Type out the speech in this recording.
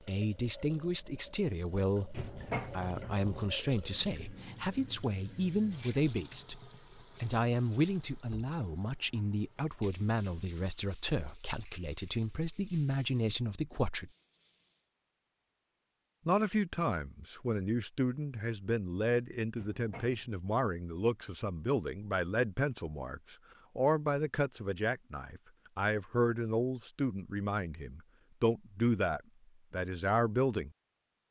A distinguished exterior will, I am constrained to say, have its way even with a beast. And I am willing to allow much in the outward manner of the restaurateur calculated to impress the imagination of the quadrant. Not a few times, when a new student has been led into the temptation of marring the looks of some building by lead pencil marks, or by the cuts of a jackknife, I have heard an old student remind him, "Don't do that. That is our building."